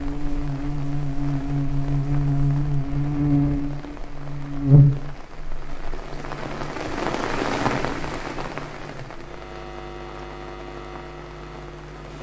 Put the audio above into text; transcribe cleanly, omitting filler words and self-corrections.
(no speech)